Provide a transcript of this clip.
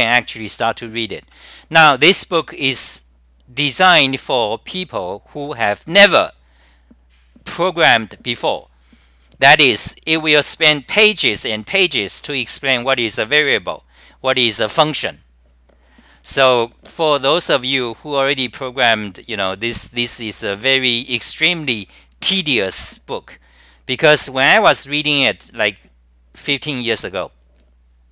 can actually start to read it. Now, this book is designed for people who have never programmed before. That is, it will spend pages and pages to explain what is a variable, what is a function. So for those of you who already programmed, this is a very extremely tedious book, because when I was reading it like 15 years ago,